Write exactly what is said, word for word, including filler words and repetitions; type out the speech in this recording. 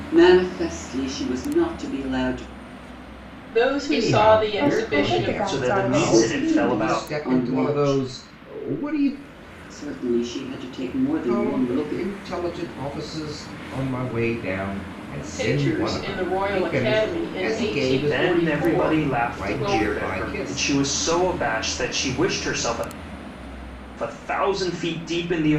Manifestly, she was not to be allowed to. Those who Anyhow, saw the exhibition... So that the incident fell about. Stepped into one of those... What do you... Certainly, she had to take more than oh, one look at intelligent officers on my way down and send one of in the Royal Academy in eighteen Then everybody laughed and jeered at her, and she was so abashed that she wished herself a, a thousand feet deep in the